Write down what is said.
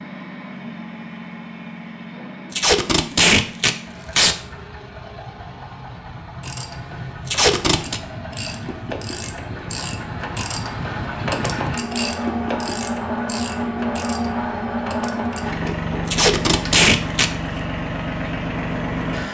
(no speech)